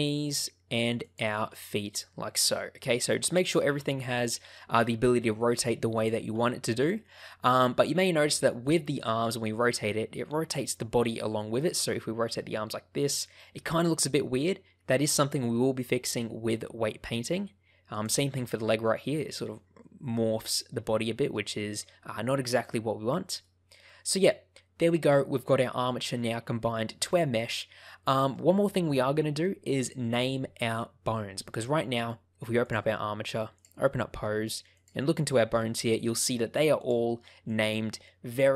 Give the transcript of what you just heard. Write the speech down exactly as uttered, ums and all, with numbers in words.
knees and our feet like so. Okay, so just make sure everything has uh, the ability to rotate the way that you want it to do. Um, but you may notice that with the arms, when we rotate it, it rotates the body along with it. So if we rotate the arms like this, it kind of looks a bit weird. That is something we will be fixing with weight painting. Um, same thing for the leg right here. It sort of morphs the body a bit, which is uh, not exactly what we want. So yeah, there we go. We've got our armature now combined to our mesh. Um, one more thing we are going to do is name our bones, because right now, if we open up our armature, open up pose, and look into our bones here, you'll see that they are all named very